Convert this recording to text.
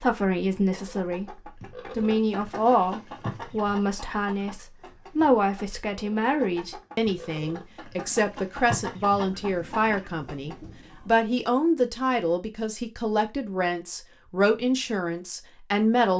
Suffering is necessary. The meaning of all. One must harness. My wife is getting married. Anything except the Crescent Volunteer Fire Company, but he owned the title because he collected rents, wrote insurance, and meddled